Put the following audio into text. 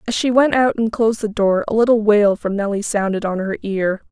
As she went out and closed the door, a little wail from Nellie sounded on her ear.